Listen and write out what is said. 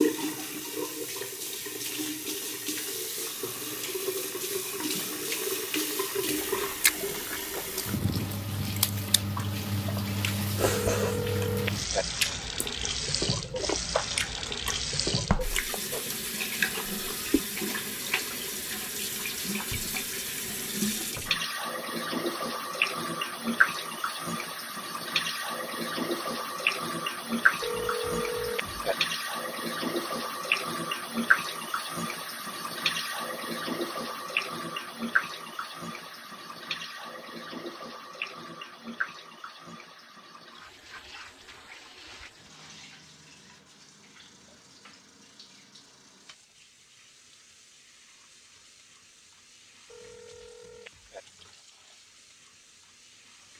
(no speech)